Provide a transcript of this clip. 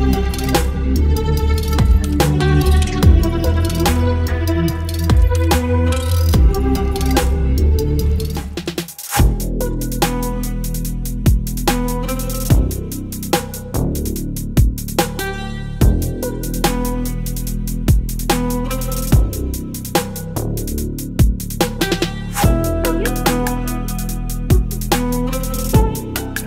(no speech)